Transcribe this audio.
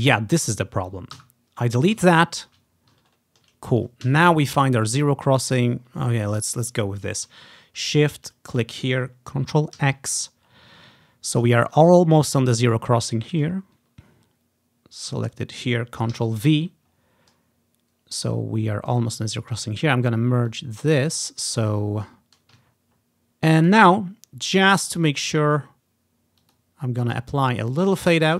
Yeah, this is the problem. I delete that. Cool. Now we find our zero crossing. Oh yeah, let's go with this. Shift, click here, Control X. So we are almost on the zero crossing here. Select it here, Control V. So we are almost on zero crossing here. I'm going to merge this. So, and now just to make sure, I'm going to apply a little fade out.